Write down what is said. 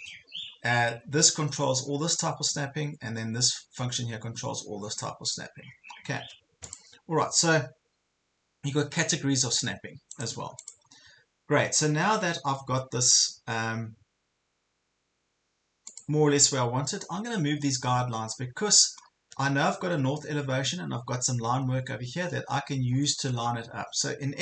This controls all this type of snapping, and then this function here controls all this type of snapping. Okay. Alright, so you've got categories of snapping as well. Great, so now that I've got this more or less where I want it, I'm going to move these guidelines because I know I've got a north elevation and I've got some line work over here that I can use to line it up. So in